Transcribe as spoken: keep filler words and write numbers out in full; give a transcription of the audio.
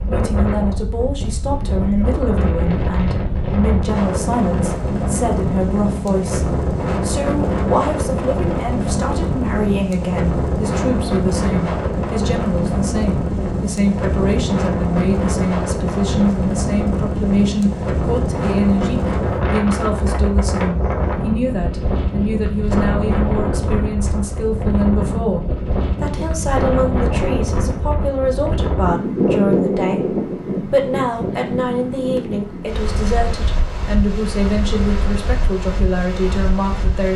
Meeting Helena to ball, she stopped her in the middle of the room and, amid general silence, said in her gruff voice, "So, wives of living men have started marrying again." His troops were the same, his generals the same. The same preparations had been made, the same dispositions, and the same proclamation, haute et énergique. He himself was still the same. He knew that, and knew that he was now even more experienced and skillful than before. That hillside among the trees is a popular resort at Baden during the day, but now, at nine in the evening, it was deserted. And Debussy ventured with respectful jocularity to remark that there